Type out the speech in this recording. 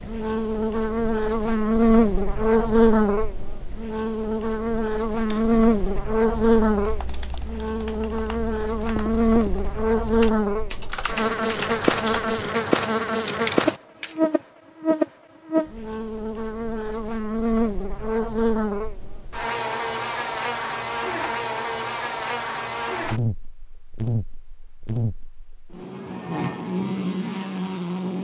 (no speech)